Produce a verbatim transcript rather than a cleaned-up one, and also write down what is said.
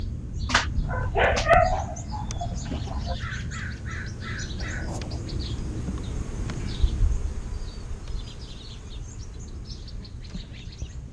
(no speech)